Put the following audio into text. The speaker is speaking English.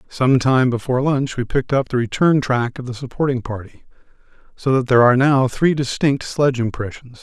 Sometime before lunch, we picked up the return track of the supporting party, so that there are now 3 distinct sledge impressions.